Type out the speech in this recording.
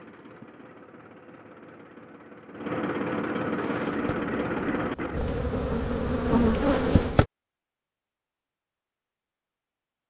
(no speech)